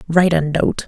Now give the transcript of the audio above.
write a note